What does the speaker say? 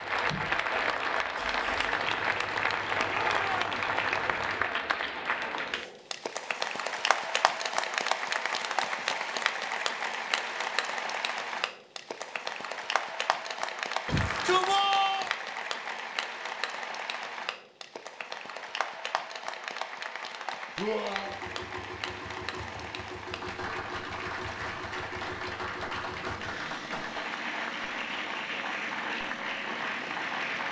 (no speech)